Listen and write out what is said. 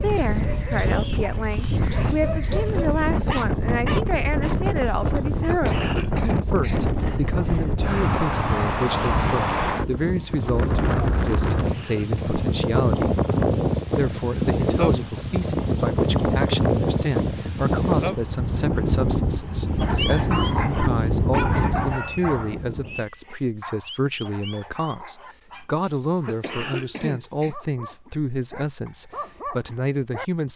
There, cried Elsie at length. We have examined the last one, and I think I understand it all pretty thoroughly. First, because in the material principle of which they spoke, the various results do not exist save in potentiality. Therefore, the intelligible species by which we actually understand are caused by some separate substances. This essence comprise all things immaterially as effects pre-exist virtually in their cause. God alone, therefore, understands all things through his essence, but neither the human